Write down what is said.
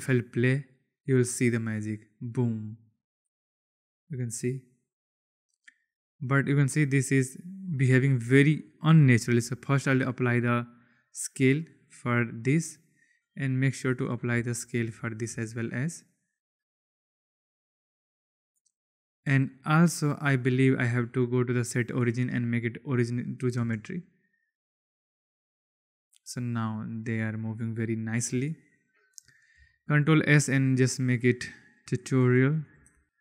If I'll play, you will see the magic. Boom. You can see. But you can see this is behaving very unnaturally. So first I'll apply the scale for this and make sure to apply the scale for this as well as. And also I believe I have to go to the set origin and make it origin to geometry. So now they are moving very nicely. Control S and just make it tutorial.